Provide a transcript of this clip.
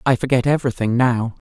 I forget everything now.